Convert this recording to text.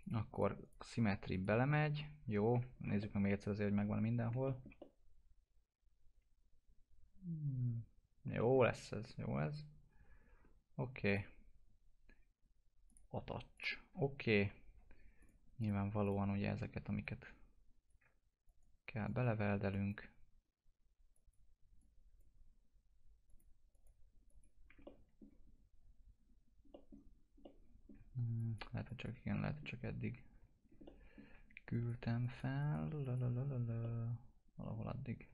Akkor Symmetry belemegy. Jó, nézzük meg még egyszer azért, hogy megvan mindenhol. Jó lesz ez, jó ez. Oké. Attach. Oké. Nyilvánvalóan ugye ezeket, amiket kell beleveldelünk. Lehet, hogy csak igen, lehet, hogy csak eddig küldtem fel. Valahol addig.